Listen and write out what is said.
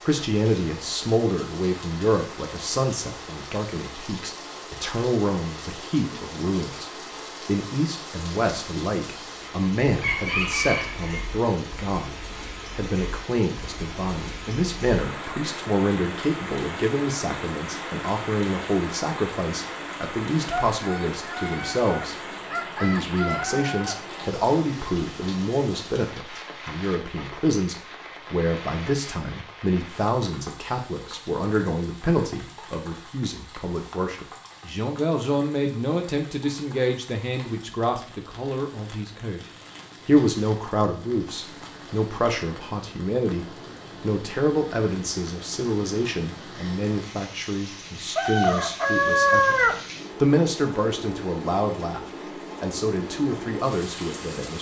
Christianity had smoldered away from Europe like a sunset on darkening peaks. Eternal Rome was a heap of ruins. In east and west alike, a man had been set upon the throne of God, had been acclaimed as divine. In this manner, priests were rendered capable of giving the sacraments and offering the holy sacrifice at the least possible risk to themselves, and these relaxations had already proved of enormous benefit in European prisons, where by this time many thousands of Catholics were undergoing the penalty of refusing public worship. Jean Valjean made no attempt to disengage the hand which grasped the collar of his coat. Here was no crowd of roofs, no pressure of hot humanity, no terrible evidences of civilization and manufactory and strenuous, fruitless effort. The minister burst into a loud laugh, and so did 2 or 3 others who had read at Mr.